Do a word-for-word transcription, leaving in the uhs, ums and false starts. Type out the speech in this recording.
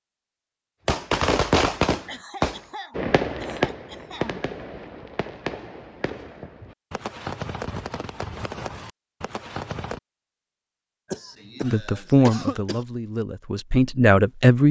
That the form of the lovely Lilith was painted out of every